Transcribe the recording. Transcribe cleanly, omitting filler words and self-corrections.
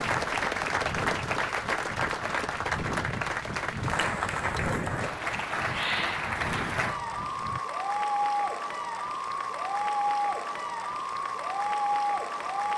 (no speech)